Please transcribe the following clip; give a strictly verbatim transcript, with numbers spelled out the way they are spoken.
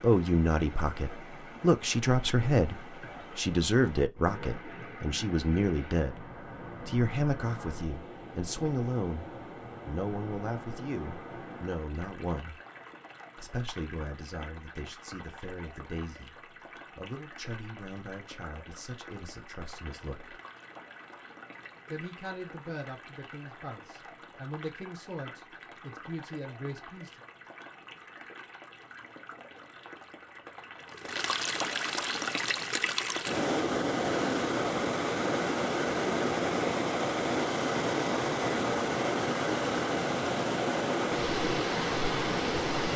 Oh, you naughty Pocket! Look, she drops her head. She deserved it, Rocket, and she was nearly dead. To your hammock off with you, and swing alone. No one will laugh with you, no, not one. Especially do I desire that they should see the Fairy of the Daisy. A little chubby, round-eyed child with such innocent trust in his look. Then he carried the bird up to the king's palace, and when the king saw it, its beauty and grace pleased him.